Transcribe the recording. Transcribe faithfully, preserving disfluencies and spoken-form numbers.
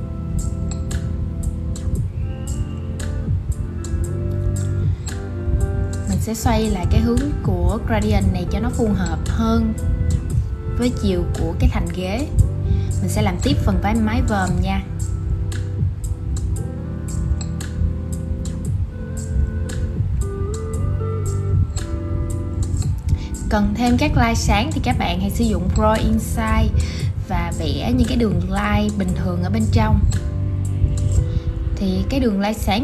Mình sẽ xoay lại cái hướng của gradient này cho nó phù hợp hơn với chiều của cái thành ghế. Mình sẽ làm tiếp phần vái mái vòm nha. Cần thêm các line sáng thì các bạn hãy sử dụng Pro Insight và vẽ những cái đường line bình thường ở bên trong. Thì cái đường line sáng